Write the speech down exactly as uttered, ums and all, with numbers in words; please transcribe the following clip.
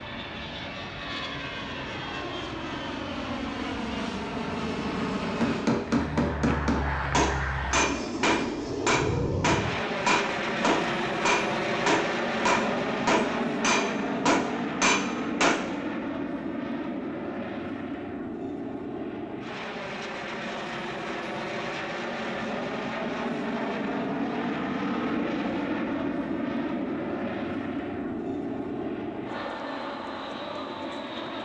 (no speech)